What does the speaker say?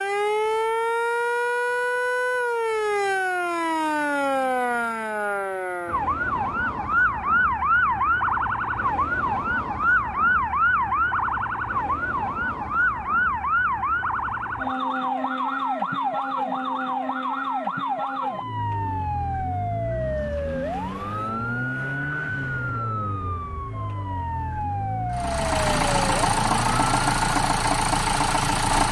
(no speech)